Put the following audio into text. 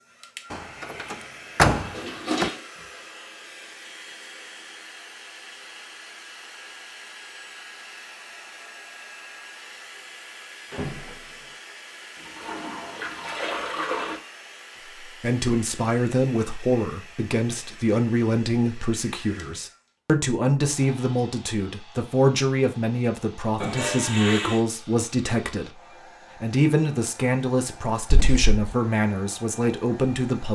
And to inspire them with horror against the unrelenting persecutors. To undeceive the multitude, the forgery of many of the prophetess's miracles was detected, and even the scandalous prostitution of her manners was laid open to the public.